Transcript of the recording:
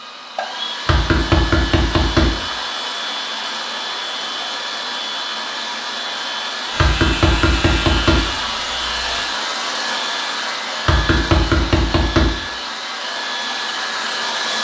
(no speech)